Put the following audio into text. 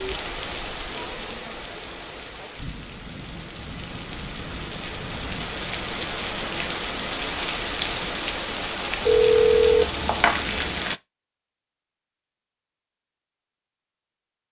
(no speech)